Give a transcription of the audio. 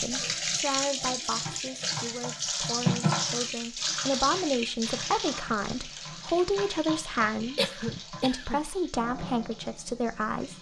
surrounded by bosses, stewards, porters, children, and abominations of every kind, holding each other's hands and pressing damp handkerchiefs to their eyes